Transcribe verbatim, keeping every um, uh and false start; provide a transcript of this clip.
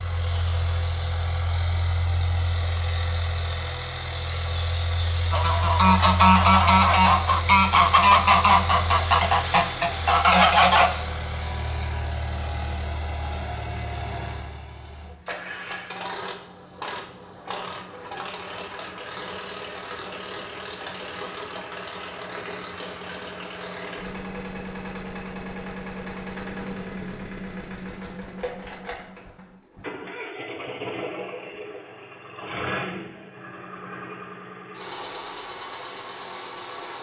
(no speech)